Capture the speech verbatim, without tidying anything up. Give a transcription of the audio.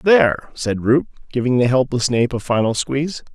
"There," said Root, giving the helpless Snape a final squeeze.